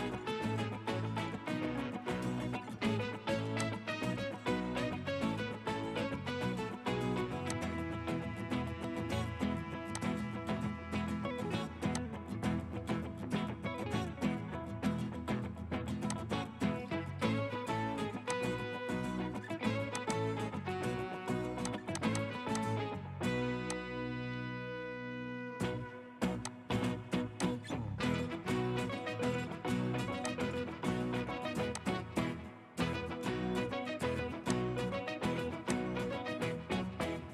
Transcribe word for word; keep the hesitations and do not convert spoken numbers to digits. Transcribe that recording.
(no speech)